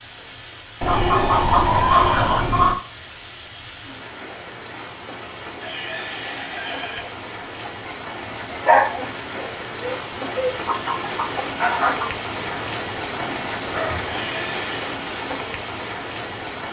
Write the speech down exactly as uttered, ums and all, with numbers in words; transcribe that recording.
(no speech)